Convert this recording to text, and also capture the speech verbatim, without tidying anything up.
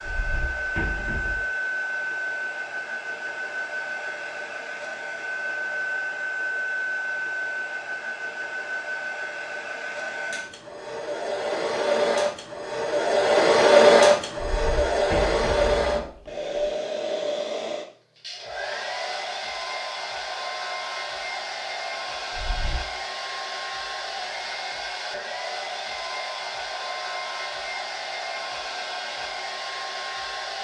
(no speech)